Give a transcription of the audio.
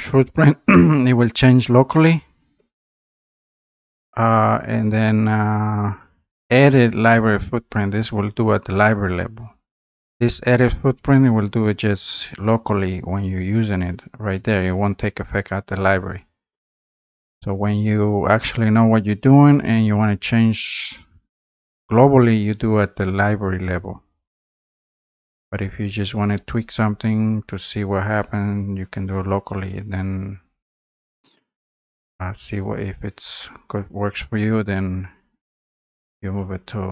footprint it will change locally, and then edit library footprint. This will do at the library level. This edit footprint, it will do it just locally when you're using it right there. It won't take effect at the library. So when you actually know what you're doing and you want to change globally, you do at the library level. But if you just want to tweak something to see what happens, you can do it locally, and then see what if it's good, works for you, then you move it to